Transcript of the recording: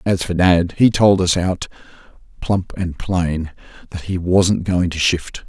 As for Dad, he told us out plump and plain that he wasn't going to shift.